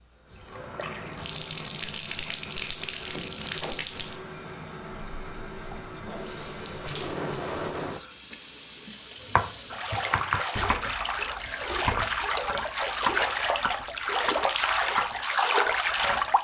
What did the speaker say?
(no speech)